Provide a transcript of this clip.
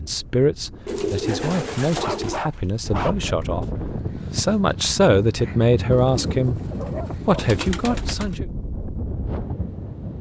spirits that his wife noticed his happiness had both shot off, so much so that it made her ask him, "What have you got, Sanju?"